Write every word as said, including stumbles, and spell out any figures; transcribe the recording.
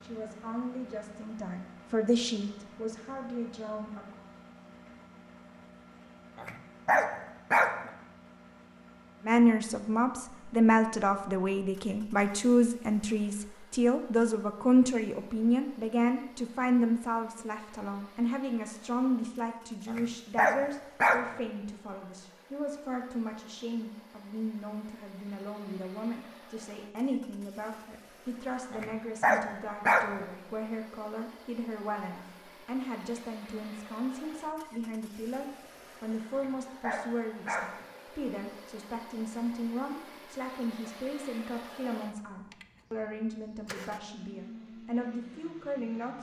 She was only just in time, for the sheet was hardly drawn up. Manners of mobs, they melted off the way they came, by twos and threes, till those of a contrary opinion began to find themselves left alone, and having a strong dislike to Jewish daggers, were fain to follow this. He was far too much ashamed of being known to have been alone with a woman to say anything about her. He thrust the negress into a dark doorway, where her collar hid her well enough, and had just time to ensconce himself behind the pillar when the foremost pursuer reached him. Peter, suspecting something wrong, slackened his pace and caught Philemon's arm. The arrangement of the bushy beard, and of the few curling locks